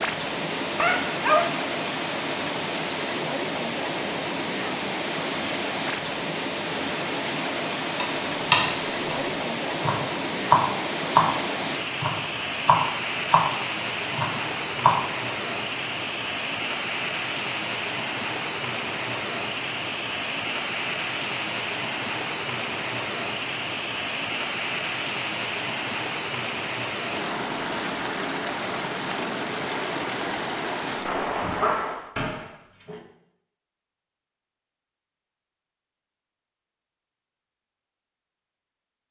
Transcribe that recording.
(no speech)